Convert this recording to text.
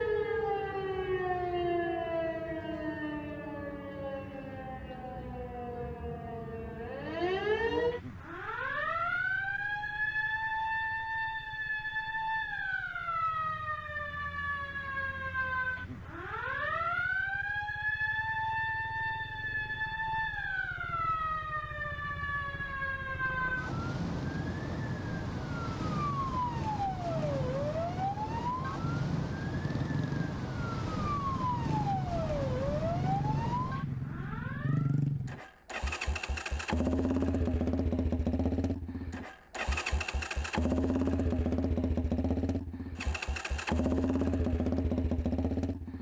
(no speech)